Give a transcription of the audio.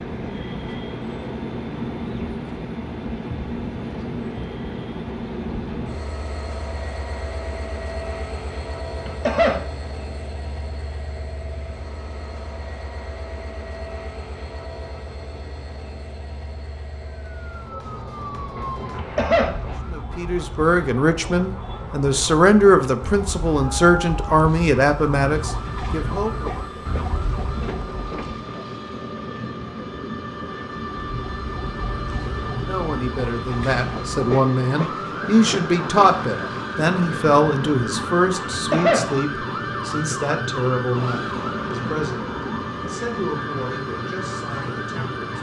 Petersburg and Richmond, and the surrender of the principal insurgent army at Appomattox give hope. "Know any better than that," said one man. "He should be taught better." Then he fell into his first sweet sleep since that terrible night. His president said to a boy who had just signed a temperance